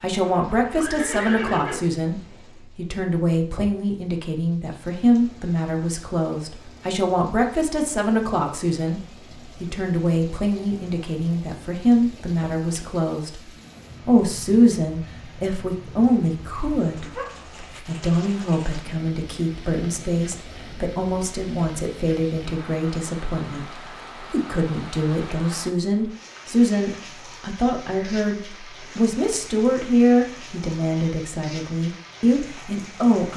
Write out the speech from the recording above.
I shall want breakfast at 7 o'clock, Susan. He turned away, plainly indicating that for him the matter was closed. I shall want breakfast at 7 o'clock, Susan. He turned away, plainly indicating that for him the matter was closed. Oh, Susan, if we only could. A dawning hope had come into Keith Burton's face, but almost at once it faded into gray disappointment. You couldn't do it, though, Susan. Susan, I thought I heard... Was Miss Stewart here? He demanded excitedly. You? And oh,